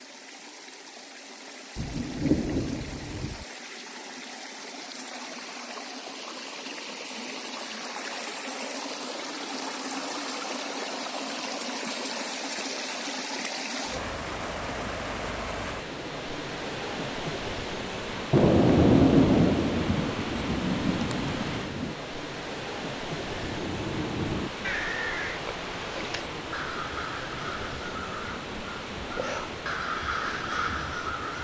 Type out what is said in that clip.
(no speech)